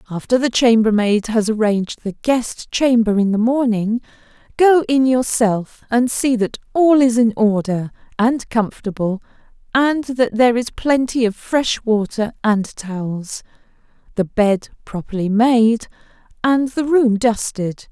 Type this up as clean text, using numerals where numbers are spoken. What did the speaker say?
After the chambermaid has arranged the guest chamber in the morning, go in yourself and see that all is in order and comfortable, and that there is plenty of fresh water and towels, the bed properly made, and the room dusted.